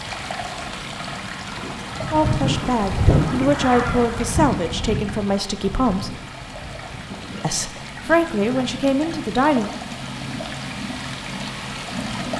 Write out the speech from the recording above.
small plush bag, in which I poured the salvage taken from my sticky palms. Yes, frankly, when she came into the dining